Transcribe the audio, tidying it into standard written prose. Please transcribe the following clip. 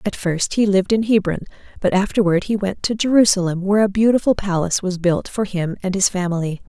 At first he lived in Hebron, but afterward he went to Jerusalem, where a beautiful palace was built for him and his family.